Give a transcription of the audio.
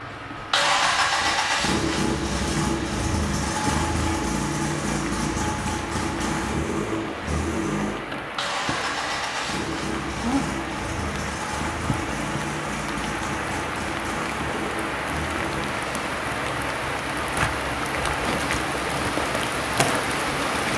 (no speech)